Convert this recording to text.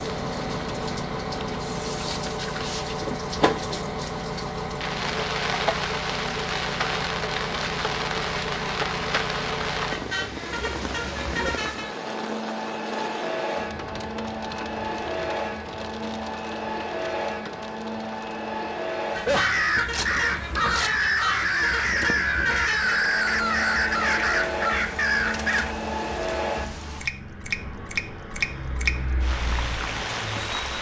(no speech)